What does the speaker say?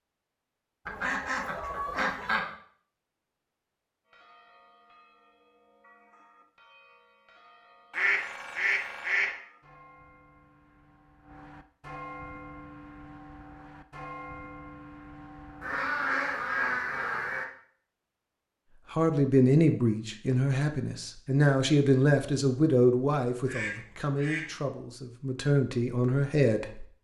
Hardly been any breach in her happiness, and now she had been left as a widowed wife with all the coming troubles of maternity on her head.